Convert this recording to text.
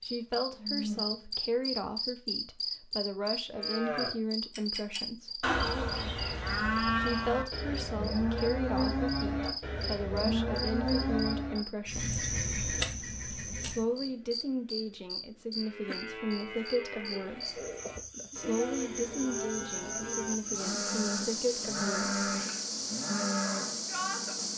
She felt herself carried off her feet by the rush of incoherent impressions. She felt herself carried off her feet by the rush of incoherent impressions, slowly disengaging its significance from the thicket of words. Slowly disengaging its significance from the thicket of words.